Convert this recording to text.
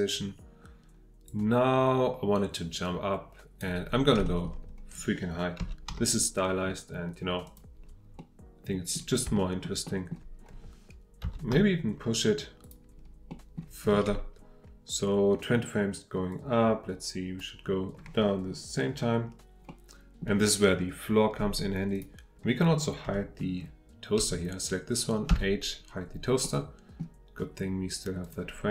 position. Now I wanted to jump up and I'm gonna go freaking high. This is stylized and you know, I think it's just more interesting. Maybe even push it further. So 20 frames going up. Let's see, we should go down the same time. And this is where the floor comes in handy. We can also hide the toaster here. Select this one, H, hide the toaster. Good thing we still have that frame.